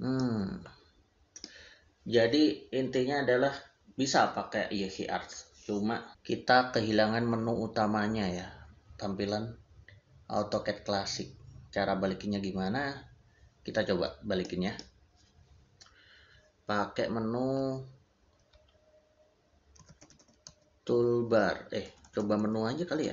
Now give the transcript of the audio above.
Jadi intinya adalah bisa pakai Yehi Arts, cuma kita kehilangan menu utamanya ya, tampilan AutoCAD klasik. Cara balikinnya gimana? Kita coba balikinnya. Pakai menu toolbar, coba menu aja kali ya.